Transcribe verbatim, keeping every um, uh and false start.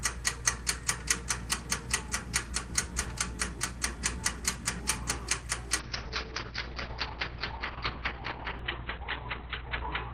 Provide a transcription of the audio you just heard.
(no speech)